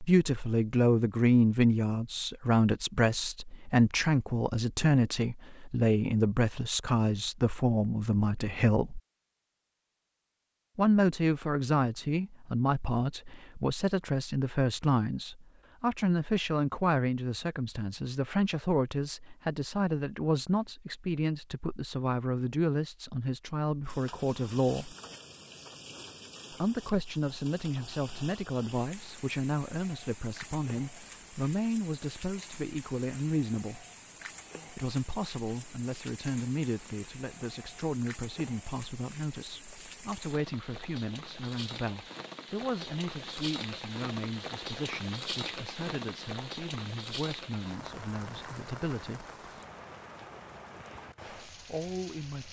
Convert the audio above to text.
Beautifully glow the green vineyards around its breast, and tranquil as eternity lay in the breathless skies the form of the mighty hill. One motive for anxiety on my part was set at rest in the first lines. After an official inquiry into the circumstances, the French authorities had decided that it was not expedient to put the survivor of the duelists on his trial before a court of law. On the question of submitting himself to medical advice, which I now earnestly pressed upon him, Romayne was disposed to be equally unreasonable. It was impossible, unless he returned immediately, to let this extraordinary proceeding pass without notice. After waiting for a few minutes, I rang the bell. There was a native sweetness in Romayne's disposition which asserted itself even in his worst moments of nervous irritability. "All in my